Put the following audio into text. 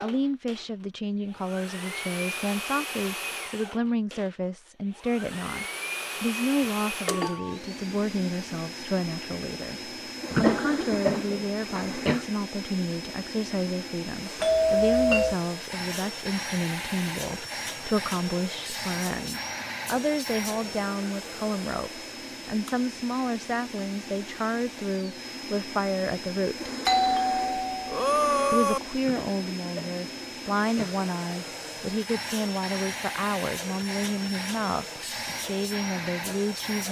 A lean fish of the changing colors of the cherry swam softly to the glimmering surface and stared at Nod. It is no loss of liberty to subordinate ourselves to our natural leader. On the contrary, we thereby seize an opportunity to exercise our freedom, availing ourselves of the best instrument obtainable to accomplish our ends. Others they hauled down with column ropes, and some smaller saplings they charred through with fire at the root. It was a queer old Mulder, blind of one eye, but he could stand wide awake for hours, mumbling in his mouth, shaving of the blue cheese